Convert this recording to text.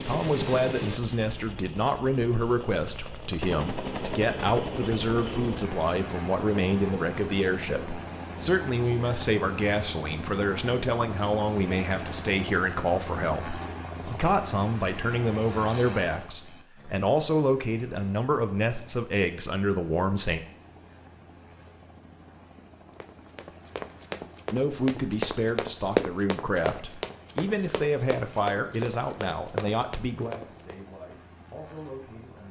Tom was glad that Mrs. Nestor did not renew her request to him to get out the reserve food supply from what remained in the wreck of the airship. Certainly we must save our gasoline, for there is no telling how long we may have to stay here and call for help. He caught some by turning them over on their backs, and also located a number of nests of eggs under the warm sink. No food could be spared to stock the rude craft. Even if they have had a fire, it is out now, and they ought to be glad.